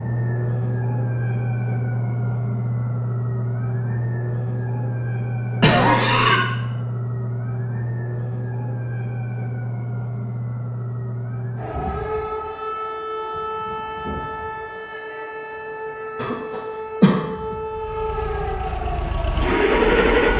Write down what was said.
(no speech)